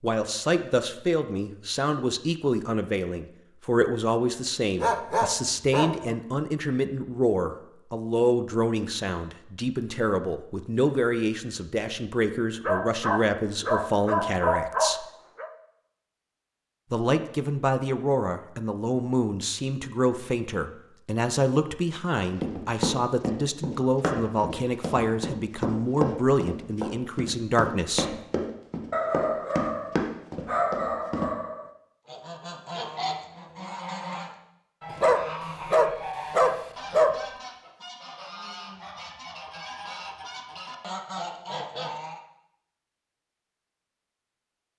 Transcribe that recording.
While sight thus failed me, sound was equally unavailing, for it was always the same, a sustained and unintermittent roar, a low, droning sound, deep and terrible, with no variations of dashing breakers or rushing rapids or falling cataracts. The light given by the aurora and the low moon seemed to grow fainter, and as I looked behind, I saw that the distant glow from the volcanic fires had become more brilliant in the increasing darkness.